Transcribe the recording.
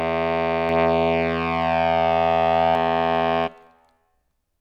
(no speech)